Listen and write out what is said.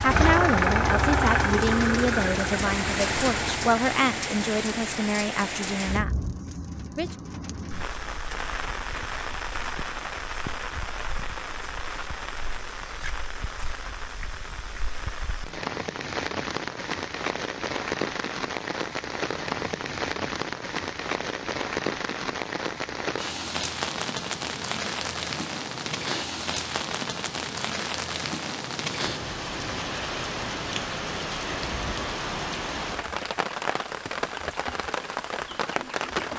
Half an hour later Elsie sat reading in the abode of the vine-covered porch while her aunt enjoyed her customary after-dinner nap.